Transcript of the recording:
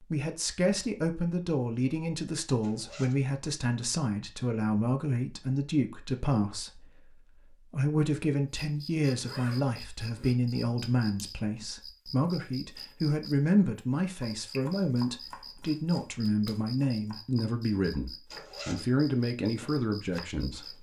We had scarcely opened the door leading into the stalls when we had to stand aside to allow Marguerite and the Duke to pass. I would have given 10 years of my life to have been in the old man's place. Marguerite, who had remembered my face for a moment, did not remember my name. Never be written. And fearing to make any further objections,